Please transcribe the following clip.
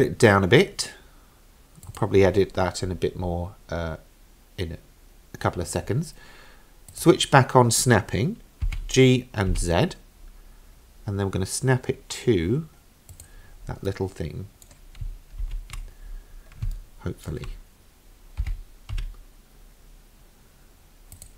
it down a bit. I'll probably edit that in a bit more in a couple of seconds. Switch back on snapping, G and Z, and then we're going to snap it to that little thing, hopefully.